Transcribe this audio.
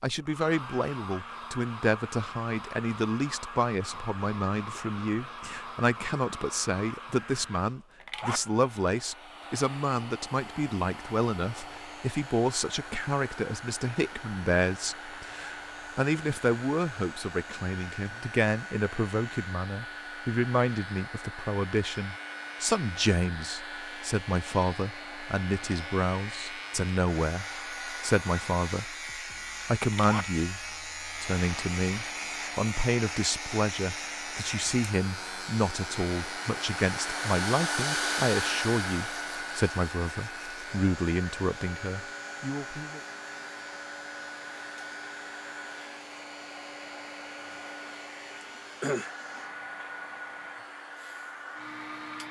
I should be very blamable to endeavour to hide any the least bias upon my mind from you, and I cannot but say that this man, this Lovelace, is a man that might be liked well enough if he bore such a character as Mr. Hickman bears. And even if there were hopes of reclaiming him, again in a provoking manner, he reminded me of the prohibition. "Son James," said my father, and knit his brows. "To nowhere," said my father. "I command you," turning to me, "on pain of displeasure, that you see him not at all much against my liking, I assure you," said my brother, rudely interrupting her. "You will be..."